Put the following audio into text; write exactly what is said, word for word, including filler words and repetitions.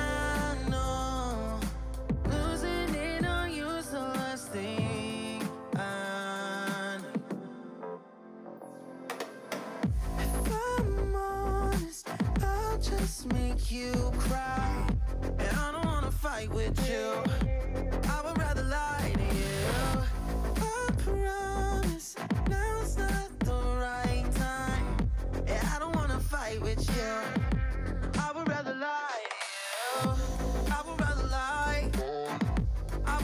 know losing it on you's the last thing I need. If I'm honest, I'll just make you cry, and I don't wanna fight with you. I would rather lie to you. I promise now's not the right time, and I don't wanna fight with you. I would rather lie to you. I would rather lie.